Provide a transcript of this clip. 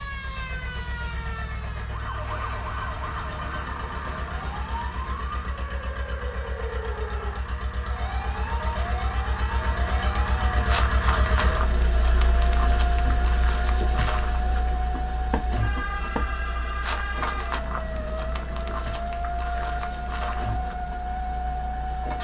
(no speech)